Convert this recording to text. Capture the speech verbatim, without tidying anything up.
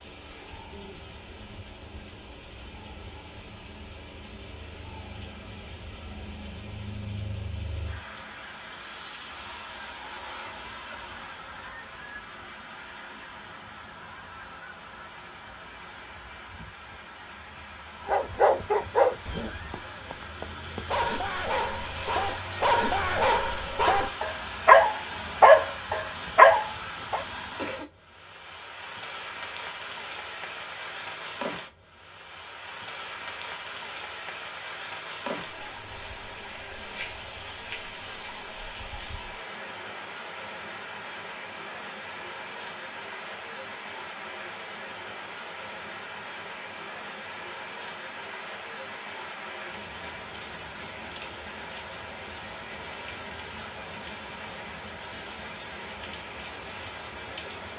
(no speech)